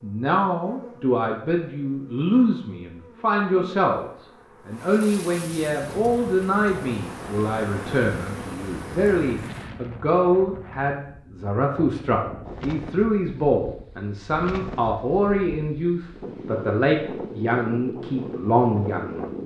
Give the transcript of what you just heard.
Now do I bid you lose me and find yourselves, and only when ye have all denied me will I return unto you. Verily, a goal had Zarathustra. He threw his ball, and some are hoary in youth, but the late young keep long young.